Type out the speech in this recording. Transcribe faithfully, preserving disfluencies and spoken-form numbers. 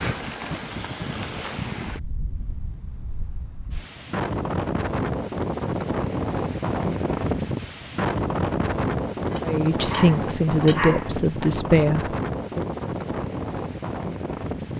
Rage sinks into the depths of despair.